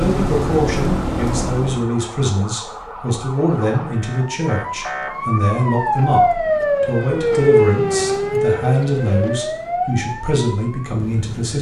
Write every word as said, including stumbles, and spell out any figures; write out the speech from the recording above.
The only precaution against those released prisoners was to order them into the church and there lock them up to await deliverance at the hands of those who should presently be coming into the city.